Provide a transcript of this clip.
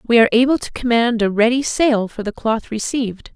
we are able to command a ready sale for the cloth received.